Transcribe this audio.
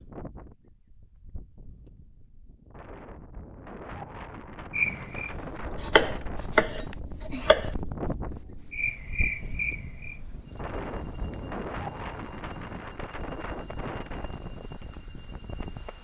(no speech)